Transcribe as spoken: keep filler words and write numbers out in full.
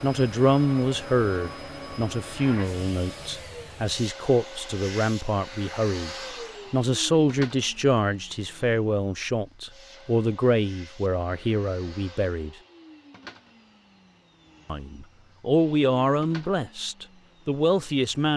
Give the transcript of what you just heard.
Not a drum was heard, not a funeral note, as his corpse to the rampart we hurried. Not a soldier discharged his farewell shot, or the grave where our hero we buried. Or we are unblessed, the wealthiest man